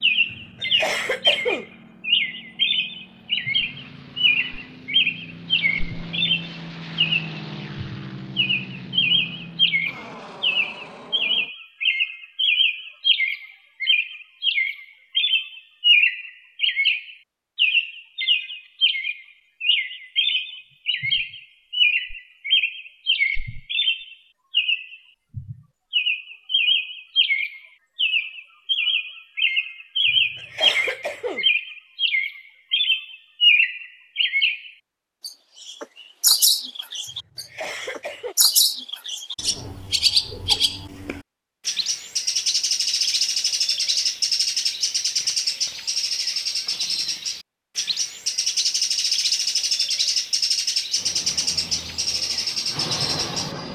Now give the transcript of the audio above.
(no speech)